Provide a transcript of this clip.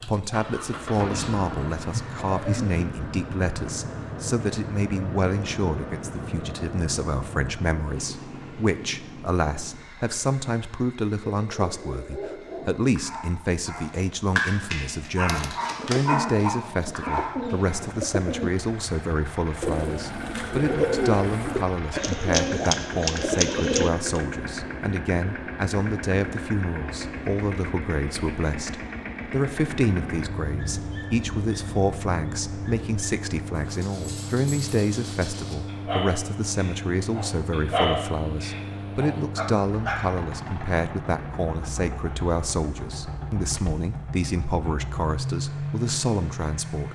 Upon tablets of flawless marble let us carve his name in deep letters, so that it may be well insured against the fugitiveness of our French memories, which, alas, have sometimes proved a little untrustworthy, at least in face of the age-long infamies of Germany. During these days of festival, the rest of the cemetery is also very full of flowers, but it looks dull and colourless compared with that corner sacred to our soldiers. And again, as on the day of the funerals, all the little graves were blessed. There are 15 of these graves, each with its 4 flags, making 60 flags in all. During these days of festival, the rest of the cemetery is also very full of flowers, but it looks dull and colourless compared with that corner sacred to our soldiers. This morning, these impoverished choristers, with a solemn transport,